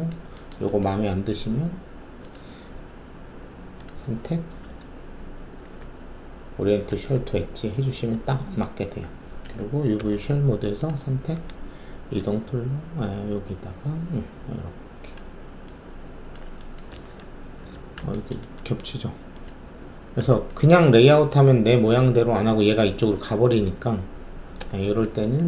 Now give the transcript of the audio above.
요거 마음에 안 드시면 선택 오리엔트 쉘 투 엣지 해주시면 딱 맞게 돼요. 그리고 UV 쉘 모드에서 선택 이동 툴로 여기다가 이렇게 이렇게 겹치죠. 그래서 그냥 레이아웃 하면 내 모양대로 안 하고 얘가 이쪽으로 가버리니까 이럴 때는